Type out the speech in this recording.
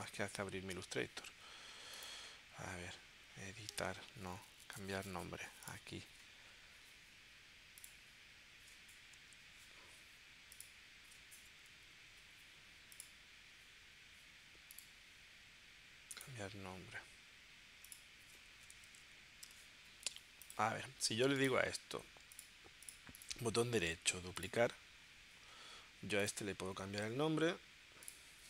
Es que hace abrirme Illustrator. A ver, editar, no, cambiar nombre, aquí. Cambiar nombre. A ver, si yo le digo a esto, botón derecho, duplicar, yo a este le puedo cambiar el nombre.